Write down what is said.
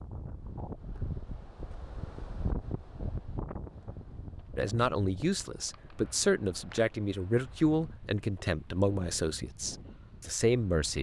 As not only useless, but certain of subjecting me to ridicule and contempt among my associates. The same mercy